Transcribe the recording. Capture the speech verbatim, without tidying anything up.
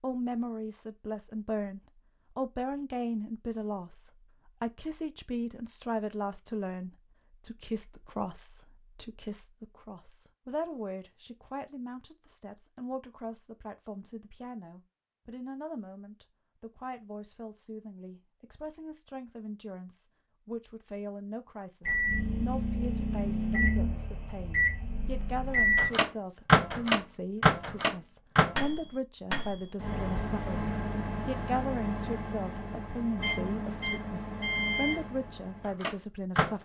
O memories that bless and burn, O barren gain and bitter loss, I kiss each bead and strive at last to learn to kiss the cross, to kiss the cross. Without a word, she quietly mounted the steps and walked across the platform to the piano, but in another moment the quiet voice fell soothingly, expressing a strength of endurance which would fail in no crisis, nor fear to face any guilt of pain, yet gathering to itself the poignancy of sweetness, rendered richer by the discipline of suffering, yet gathering to itself a poignancy of sweetness, rendered richer by the discipline of suffering.